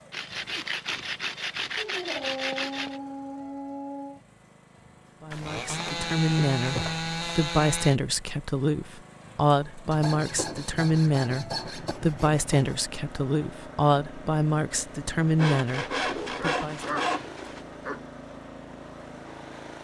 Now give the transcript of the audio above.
By Mark's determined manner, the bystanders kept aloof. Awed by Mark's determined manner, the bystanders kept aloof. Awed by Mark's determined manner, the bystanders...